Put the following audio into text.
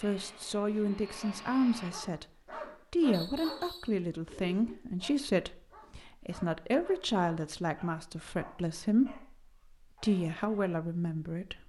first saw you in Dixon's arms, I said, 'Dear, what an ugly little thing.' And she said, 'It's not every child that's like Master Fred, bless him.' Dear, how well I remember it."